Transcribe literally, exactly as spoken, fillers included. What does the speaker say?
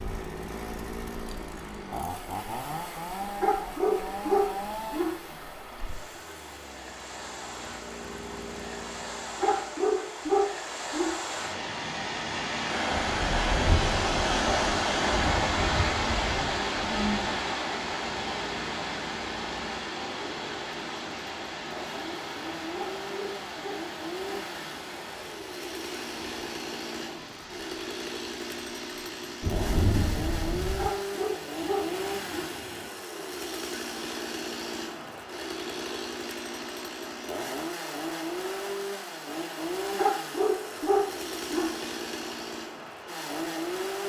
(no speech)